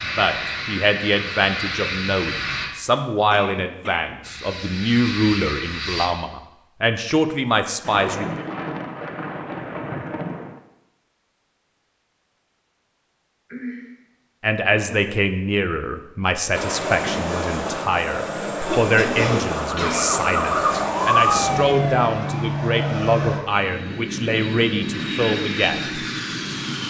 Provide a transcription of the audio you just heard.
But he had the advantage of knowing, some while in advance, of the new ruler in Vlama, and shortly my spies and as they came nearer, my satisfaction was entire, for their engines were silent, and I strolled down to the great log of iron which lay ready to fill the gap.